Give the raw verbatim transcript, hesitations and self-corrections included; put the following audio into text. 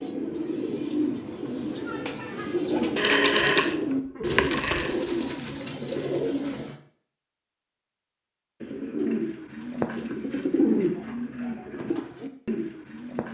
(no speech)